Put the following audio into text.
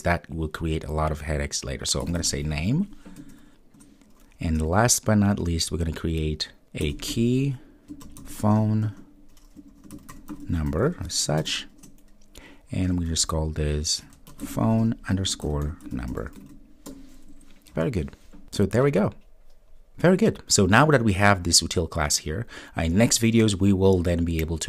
that will create a lot of headaches later. So I'm going to say name. And last but not least, we're going to create a key phone number as such. And I'm going to just call this phone_number. Very good. So there we go. Very good. So now that we have this util class here, in next videos, we will then be able to